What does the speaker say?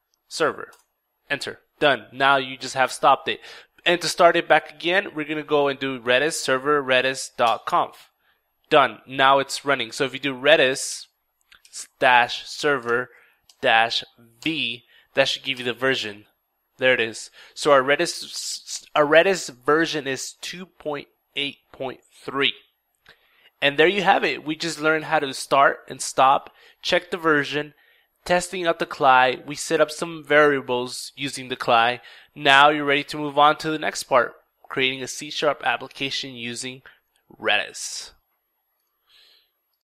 server. Enter. Done. Now you just have stopped it. And to start it back again, we're going to go and do Redis server redis.conf. Done. Now it's running. So if you do redis-server-v, that should give you the version. There it is. So our Redis version is 2.8.3. And there you have it. We just learned how to start and stop, check the version, testing out the CLI. We set up some variables using the CLI. Now you're ready to move on to the next part, creating a C# application using Redis.